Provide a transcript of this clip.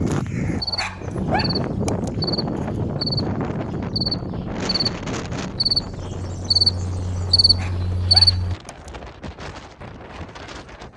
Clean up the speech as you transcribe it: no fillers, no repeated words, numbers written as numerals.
(no speech)